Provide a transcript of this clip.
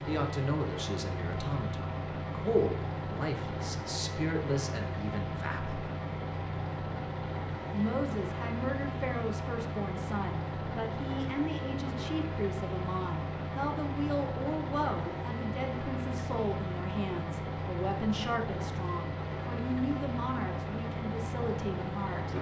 He ought to know that she is a mere automaton, cold, lifeless, spiritless, and even vapid. Moses had murdered Pharaoh's firstborn son, but he and the aged chief priests of Ammon held the weal or woe and the dead prince's soul in their hands, a weapon sharp and strong, for he knew the monarch's weak and vacillating heart.